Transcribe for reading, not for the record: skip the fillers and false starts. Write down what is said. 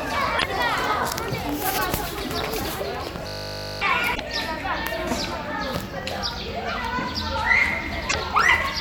(no speech)